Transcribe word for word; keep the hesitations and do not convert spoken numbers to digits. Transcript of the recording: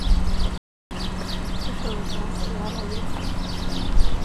(no speech)